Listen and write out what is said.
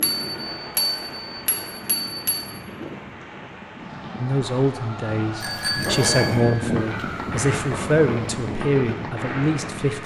In those olden days, she said mournfully, as if referring to a period of at least 50